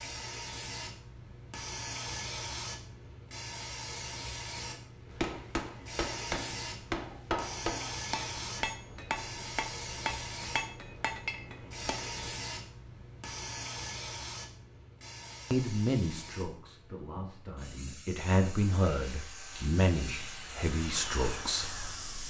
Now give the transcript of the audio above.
Many strokes the last time it had been heard. Many heavy strokes.